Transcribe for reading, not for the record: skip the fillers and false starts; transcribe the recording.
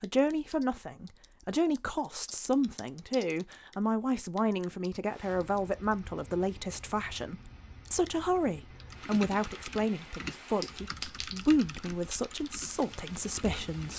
A journey for nothing. A journey costs something, too, and my wife's whining for me to get her a velvet mantle of the latest fashion. Such a hurry! And without explaining things fully, he wounded me with such insulting suspicions.